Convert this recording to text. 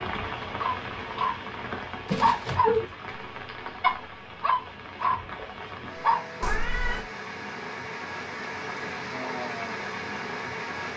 (no speech)